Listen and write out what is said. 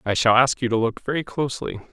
I shall ask you to look very closely.